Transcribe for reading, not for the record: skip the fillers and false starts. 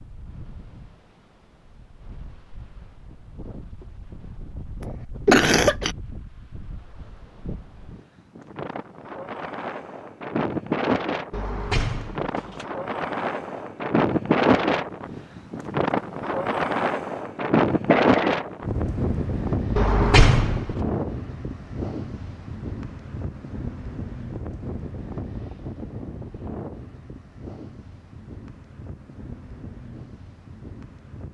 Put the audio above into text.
(no speech)